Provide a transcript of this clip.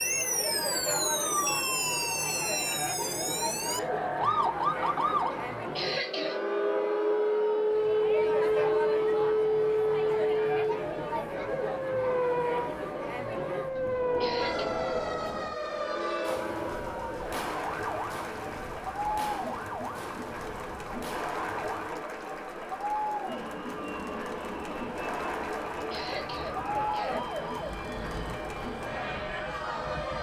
(no speech)